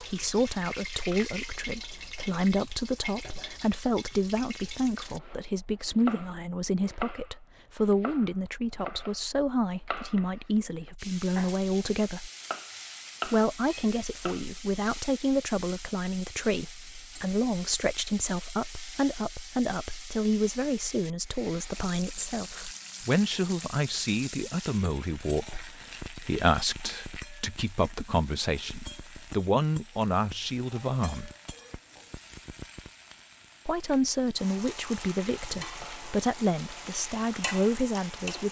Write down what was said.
He sought out a tall oak tree, climbed up to the top, and felt devoutly thankful that his big smoothing iron was in his pocket, for the wind in the tree tops was so high that he might easily have been blown away altogether. "Well, I can get it for you without taking the trouble of climbing the tree," and Long stretched himself up and up and up till he was very soon as tall as the pine itself. "When shall I see the other Mouldiwarp?" he asked, to keep up the conversation. "The one on our shield of arms." Quite uncertain which would be the victor, but at length the stag drove his antlers with